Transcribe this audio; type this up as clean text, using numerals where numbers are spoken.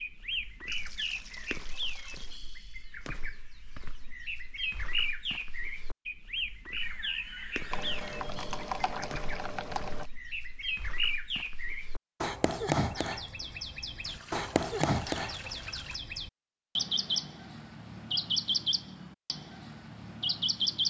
(no speech)